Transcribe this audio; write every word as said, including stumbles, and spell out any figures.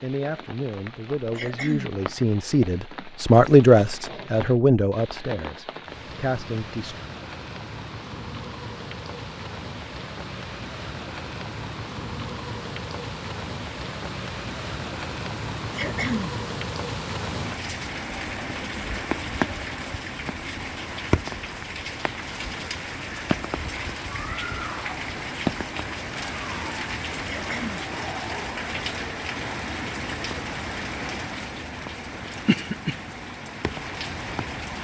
In the afternoon, the widow was usually seen seated, smartly dressed, at her window upstairs, casting distress.